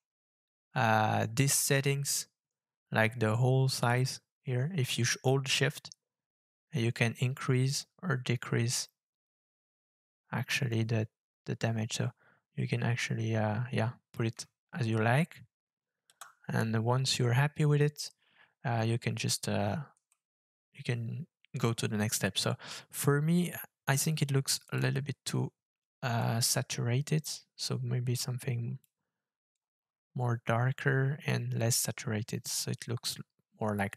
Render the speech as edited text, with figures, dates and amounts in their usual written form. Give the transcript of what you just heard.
this settings, like the whole size here. If you hold shift, you can increase or decrease actually the damage. So you can actually put it as you like. And once you're happy with it, you can just you can go to the next step. So for me, I think it looks a little bit too saturated. So maybe something more darker and less saturated, so it looks more like